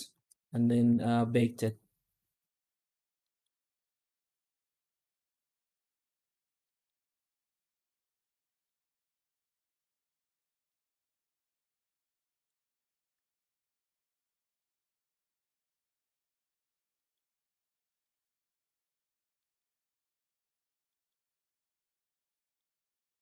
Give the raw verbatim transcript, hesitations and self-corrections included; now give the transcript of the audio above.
and then uh, baked it.